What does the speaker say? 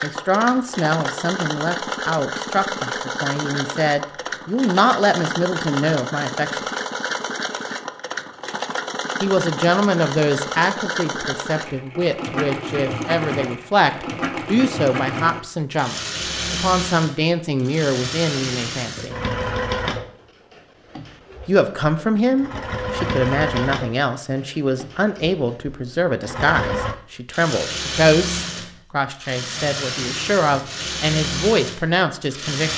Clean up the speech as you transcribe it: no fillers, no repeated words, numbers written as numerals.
A strong smell of something left out struck Dr. Quain, and he said, "You will not let Miss Middleton know of my affection." He was a gentleman of those actively perceptive wits which, if ever they reflect, do so by hops and jumps upon some dancing mirror within, we may fancy. "You have come from him?" She could imagine nothing else, and she was unable to preserve a disguise. She trembled. "Ghosts," Crossjay said what he was sure of, and his voice pronounced his conviction.